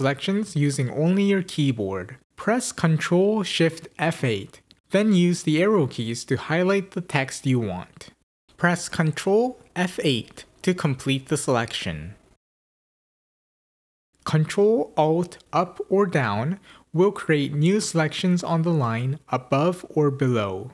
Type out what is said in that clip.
selections using only your keyboard. Press Ctrl-Shift F8. Then use the arrow keys to highlight the text you want. Press Ctrl F8 to complete the selection. Ctrl-Alt up or down will create new selections on the line above or below.